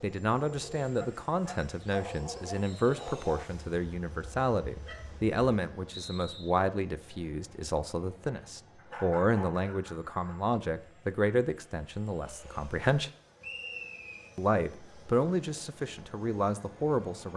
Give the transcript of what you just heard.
They did not understand that the content of notions is in inverse proportion to their universality. The element which is the most widely diffused is also the thinnest. Or, in the language of the common logic, the greater the extension, the less the comprehension. Light, but only just sufficient to realize the horrible surroundings